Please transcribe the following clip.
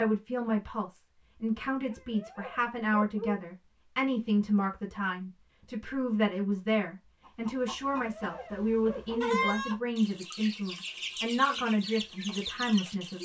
I would feel my pulse, and count its beats for half an hour together, anything to mark the time, to prove that it was there, and to assure myself that we were within the blessed range of its influence, and not gone adrift into the timelessness of